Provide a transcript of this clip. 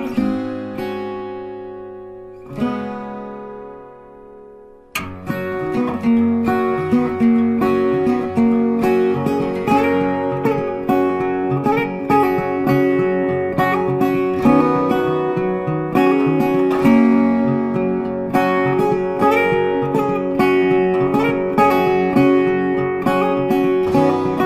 (no speech)